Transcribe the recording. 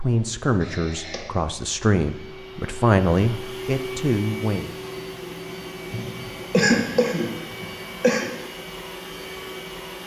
between skirmishers across the stream, but finally it too waned.